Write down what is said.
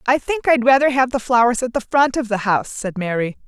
"I think I'd rather have the flowers at the front of the house," said Mary.